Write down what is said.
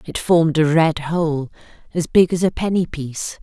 It formed a red hole, as big as a penny piece.